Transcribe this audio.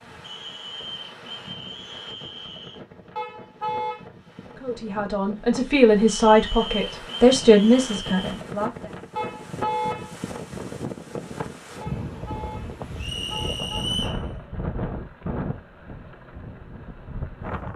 Coat he had on, and to feel in his side pocket. There stood Mrs. Cutter, locked down.